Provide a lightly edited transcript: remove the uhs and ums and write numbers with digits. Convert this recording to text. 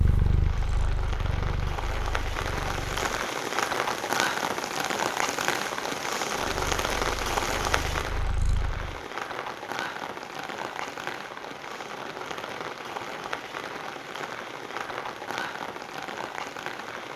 (no speech)